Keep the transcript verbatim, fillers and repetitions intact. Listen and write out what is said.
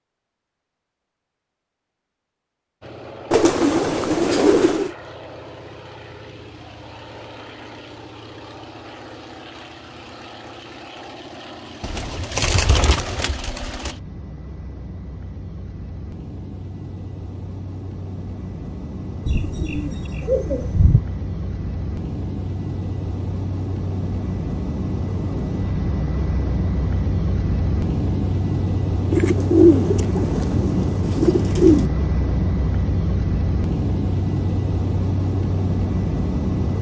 (no speech)